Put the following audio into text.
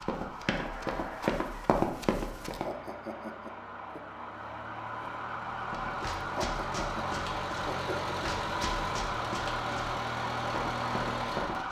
(no speech)